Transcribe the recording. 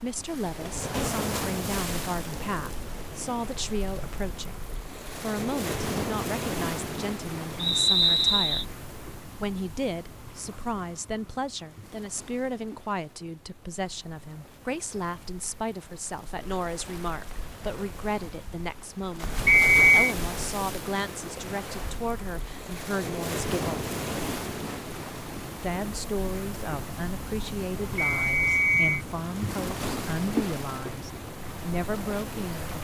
Mr. Levis, sauntering down the garden path, saw the trio approaching. For a moment he did not recognize the gentleman in his summer attire. When he did, surprise, then pleasure, then a spirit of inquietude took possession of him. Grace laughed in spite of herself at Nora's remark, but regretted it the next moment. Elinor saw the glances directed toward her and heard Nora's giggle. Sad stories of unappreciated lives and fond hopes unrealized never broke in